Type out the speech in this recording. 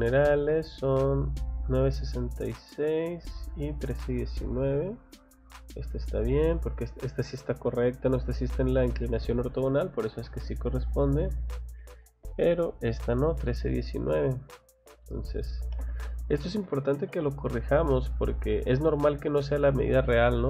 generales son 966 y 1319. Esta está bien porque esta sí está correcta, no, esta sí está en la inclinación ortogonal, por eso es que sí corresponde, pero esta no, 1319. Entonces esto es importante que lo corrijamos porque es normal que no sea la medida real, ¿no?